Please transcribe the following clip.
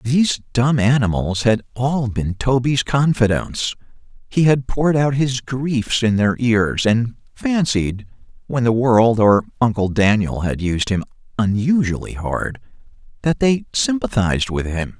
These dumb animals had all been Toby's confidants. He had poured out his griefs in their ears and fancied, when the world or Uncle Daniel had used him unusually hard, that they sympathized with him.